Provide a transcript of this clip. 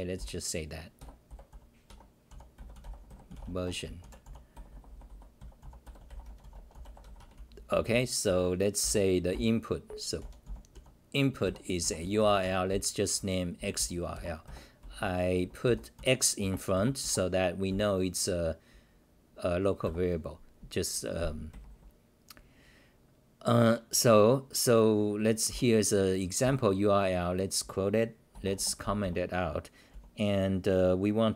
Let's just say that version. Okay, so let's say the input. So input is a URL. Let's just name X URL. I put X in front so that we know it's a local variable. Just so here's an example URL. Let's quote it. Let's comment it out, and we want